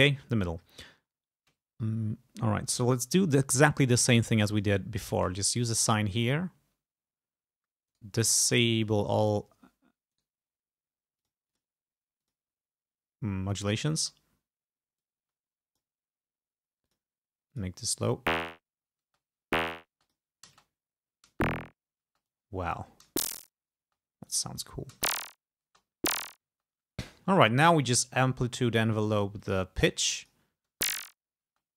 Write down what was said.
Okay, the middle. All right, so let's do exactly the same thing as we did before. Just use a sign here. Disable all modulations. Make this low. Wow, that sounds cool. All right, now we just amplitude envelope the pitch.